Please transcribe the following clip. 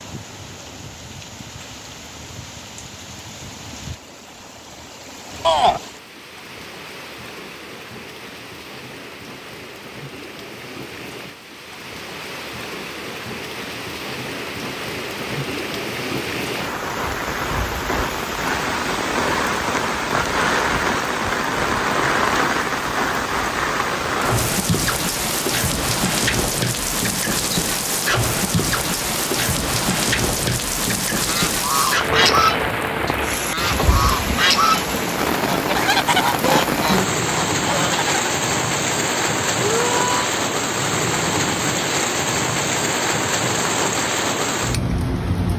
(no speech)